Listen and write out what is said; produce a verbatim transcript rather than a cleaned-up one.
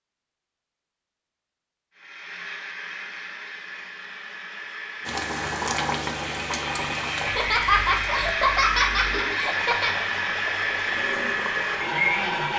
(no speech)